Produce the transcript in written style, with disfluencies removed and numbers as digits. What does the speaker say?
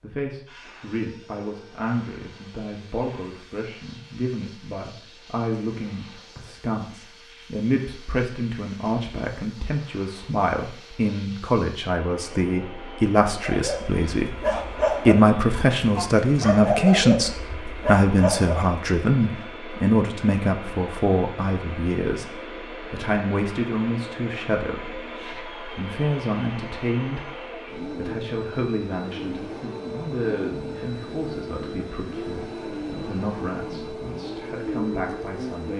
The face writ by was angry at the diabolical expression given it by eyes looking askance, their lips pressed into an arch by a contemptuous smile. In college I was the illustrious lazy. In my professional studies and avocations I have been so hard-driven, in order to make up for 4 idle years, that I am wasted almost to a shadow. And fears are entertained that I shall wholly vanish into wonder if any horses are to be procured. The not rats must have come back by Sunday.